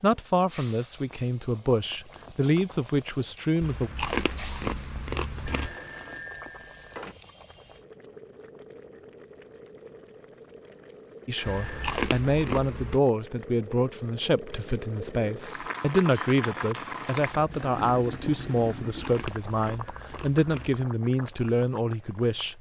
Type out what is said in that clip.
Not far from this we came to a bush, the leaves of which were strewn with shore, and made one of the doors that we had brought from the ship to fit in the space. I did not grieve at this, as I felt that our isle was too small for the scope of his mind, and did not give him the means to learn all he could wish.